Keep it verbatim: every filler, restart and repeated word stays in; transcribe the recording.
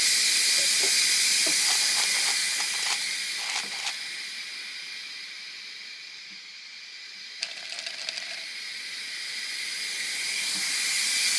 (no speech)